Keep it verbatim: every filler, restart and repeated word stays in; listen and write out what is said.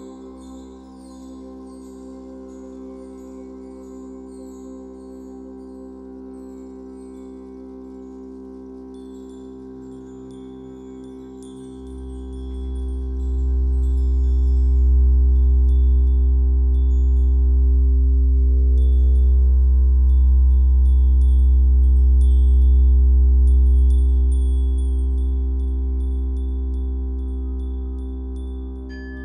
(no speech)